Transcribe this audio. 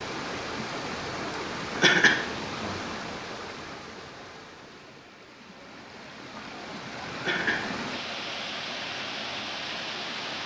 (no speech)